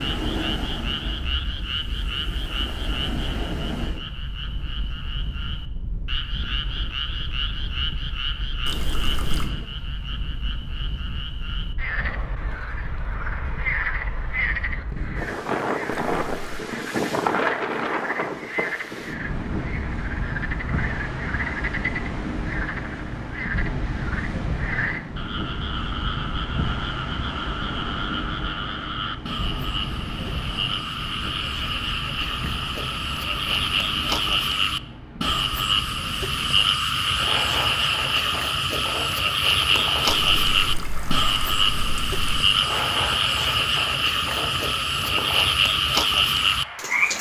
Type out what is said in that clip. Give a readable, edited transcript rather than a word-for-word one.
(no speech)